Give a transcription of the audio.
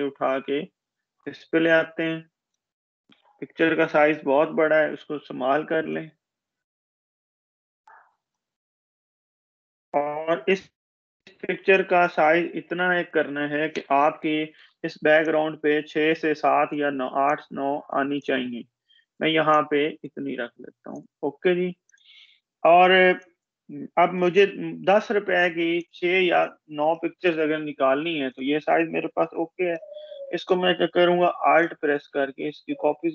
उठा के इस पे ले आते हैं। पिक्चर का साइज बहुत बड़ा है, उसको संभाल कर लें और इस पिक्चर का साइज इतना एक करना है कि आपकी इस बैकग्राउंड पे 6 से 7 या 8 9 आनी चाहिए। मैं यहाँ पे इतनी रख लेता हूँ। ओके जी। और अब मुझे 10 रुपए की 6 या 9 पिक्चर्स अगर निकालनी है तो ये साइज मेरे पास ओके है। इसको मैं क्या करूँगा, आल्ट प्रेस करके इसकी कॉपी